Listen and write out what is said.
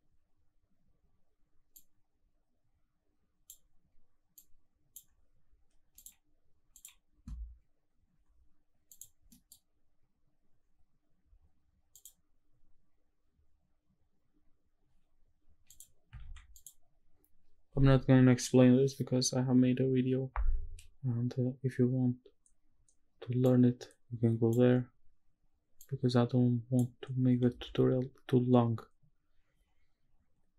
I'm not going to explain this because I have made a video, and if you want to learn it, you can go there, because I don't want to make the tutorial too long.